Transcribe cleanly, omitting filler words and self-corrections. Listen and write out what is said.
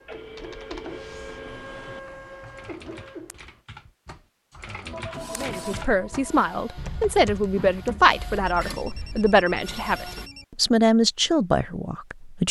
The man with his purse, he smiled, and said it would be better to fight for that article, and the better man should have it. Madame is chilled by her walk.